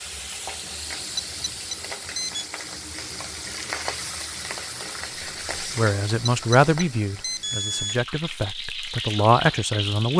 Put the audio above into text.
whereas it must rather be viewed as the subjective effect that the law exercises on the will.